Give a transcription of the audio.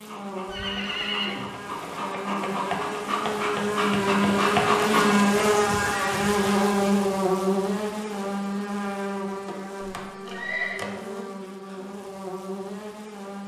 (no speech)